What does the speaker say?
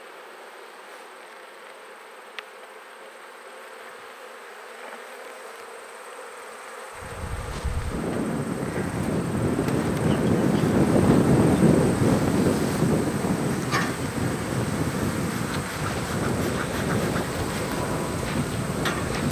(no speech)